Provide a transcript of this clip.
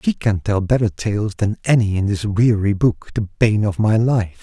He can tell better tales than any in this weary book, the bane of my life.